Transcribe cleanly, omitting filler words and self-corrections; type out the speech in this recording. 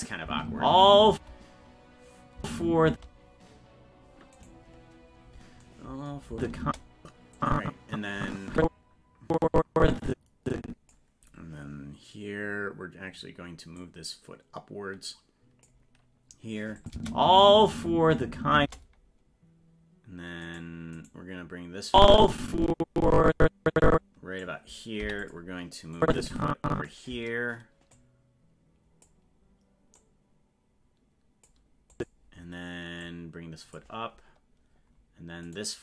It's kind of awkward. All for the Alright, and then here we're actually going to move this foot upwards. Here, all for the kind. And then we're going to bring this all for right about here. We're going to move this foot over here. And then bring this foot up. And then this